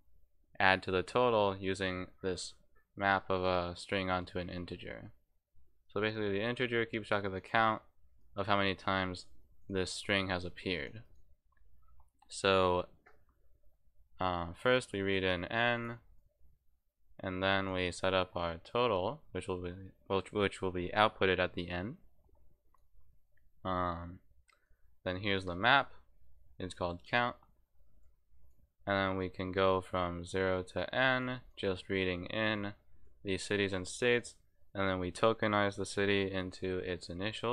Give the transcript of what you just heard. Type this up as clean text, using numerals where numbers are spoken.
add to the total using this map of a string onto an integer. So basically the integer keeps track of the count of how many times this string has appeared. So first we read in n, and then we set up our total, which will be outputted at the end. Then here's the map. It's called count, and then we can go from 0 to n, just reading in these cities and states, and then we tokenize the city into its initials.